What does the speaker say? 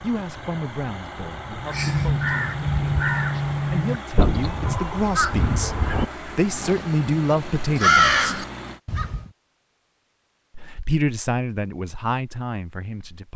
You ask Farmer Brown's boy who helps him mow and he'll tell you it's the grosbeaks. They certainly do love potato bugs. Peter decided that it was high time for him to depart.